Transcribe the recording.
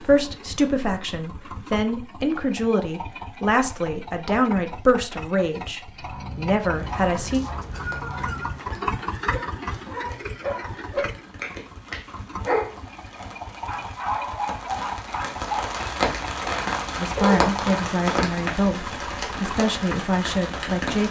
First stupefaction, then incredulity, lastly a downright burst of rage. Never had I seen... This barn will desire to marry both, especially if I should, like Jacob,